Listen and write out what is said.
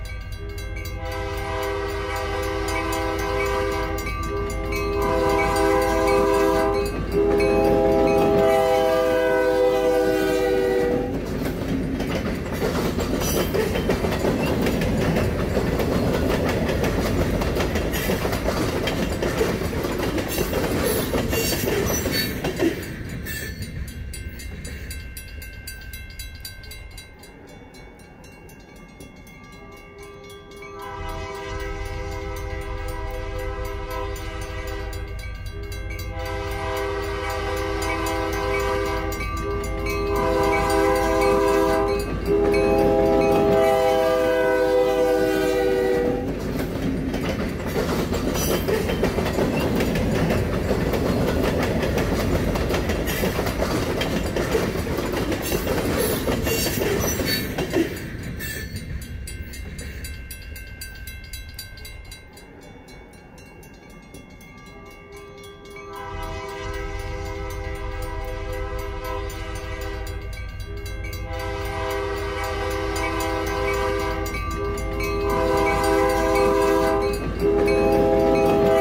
(no speech)